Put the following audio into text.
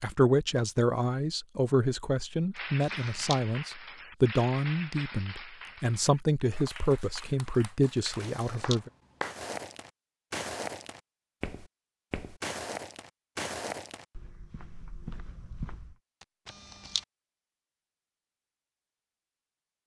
After which, as their eyes, over his question, met in a silence, the dawn deepened, and something to his purpose came prodigiously out of her.